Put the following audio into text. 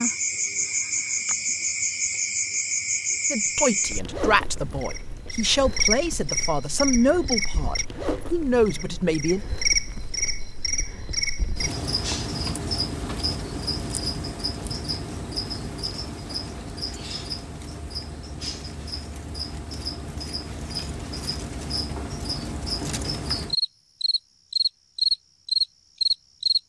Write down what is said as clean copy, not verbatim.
Hoity and drat the boy. He shall play, said the father, some noble part. Who knows what it may be in?